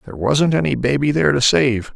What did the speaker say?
There wasn't any baby there to save.